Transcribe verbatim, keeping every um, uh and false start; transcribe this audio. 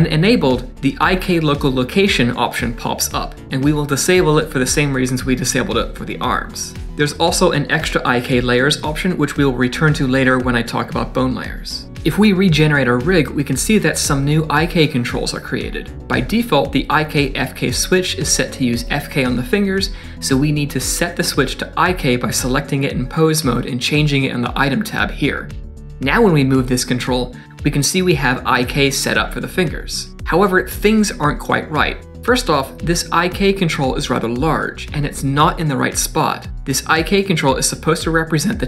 enabled, the I K local location option pops up, and we will disable it for the same reasons we disabled it for the arms. There's also an extra I K layers option, which we will return to later when I talk about bone layers. If we regenerate our rig, we can see that some new I K controls are created. By default, the I K F K switch is set to use F K on the fingers, so we need to set the switch to I K by selecting it in pose mode and changing it in the item tab here. Now when we move this control, we can see we have I K set up for the fingers. However, things aren't quite right. First off, this I K control is rather large, and it's not in the right spot. This I K control is supposed to represent the